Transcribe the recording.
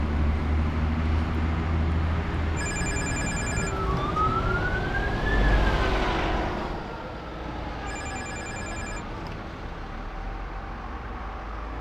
(no speech)